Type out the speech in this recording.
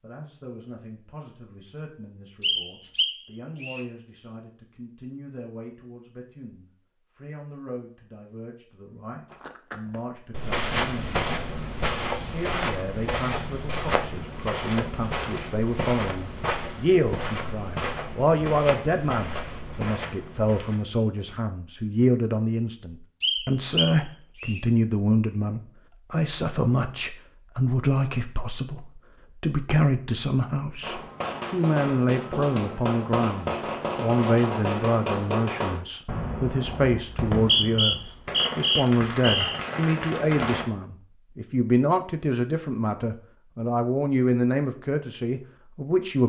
but as there was nothing positively certain in this report, the young warriors decided to continue their way towards Bethune, free on the road to diverge to the right and march to Carthagena. Here and there they passed little foxes crossing the paths which they were following. "Yield!" he cried, "or you are a dead man." The musket fell from the soldier's hands, who yielded on the instant. "And, sir," continued the wounded man, "I suffer much, and would like, if possible, to be carried to some house." 2 men lay prone upon the ground, one bathed in blood and motionless, with his face towards the earth. This one was dead. You need to aid this man. If you be not, it is a different matter, and I warn you in the name of courtesy, of which you